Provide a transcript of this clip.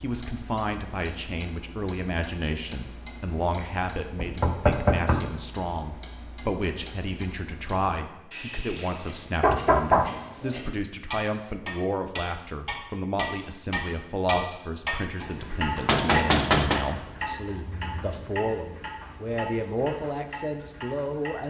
He was confined by a chain which early imagination and long habit made him think massive and strong, but which, had he ventured to try, he could at once have snapped asunder. This produced a triumphant roar of laughter from the motley assembly of philosophers, printers, and dependents, male and female. Sleep, the forum, where the immortal accents glow